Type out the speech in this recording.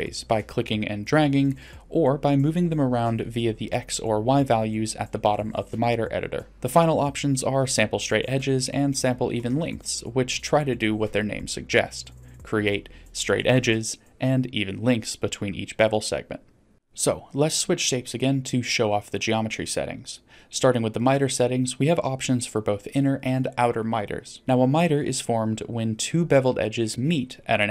by clicking and dragging, or by moving them around via the X or Y values at the bottom of the miter editor. The final options are sample straight edges and sample even lengths, which try to do what their names suggest: create straight edges and even lengths between each bevel segment. So let's switch shapes again to show off the geometry settings. Starting with the miter settings, we have options for both inner and outer miters. Now a miter is formed when two beveled edges meet at an